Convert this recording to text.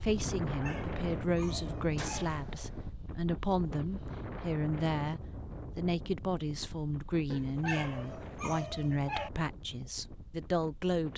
Facing him appeared rows of grey slabs, and upon them, here and there, the naked bodies formed green and yellow, white and red patches. The dull globes